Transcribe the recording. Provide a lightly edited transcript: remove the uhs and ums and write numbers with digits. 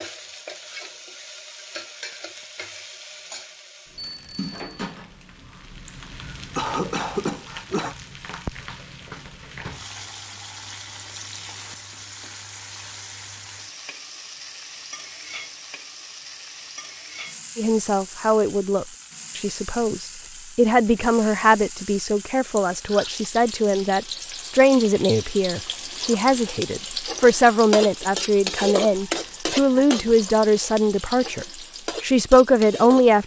Himself how it would look, she supposed. It had become her habit to be so careful as to what she said to him that, strange as it may appear, she hesitated, for several minutes after he had come in, to allude to his daughter's sudden departure. She spoke of it only after